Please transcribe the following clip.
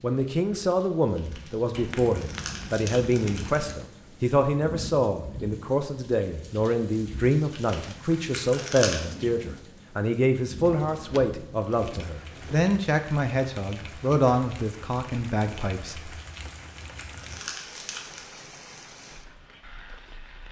When the king saw the woman that was before him, that he had been in quest of, he thought he never saw in the course of the day, nor in the dream of night, a creature so fair as Deirdre, and he gave his full heart's weight of love to her. Then Jack my Hedgehog rode on with his cock and bagpipes.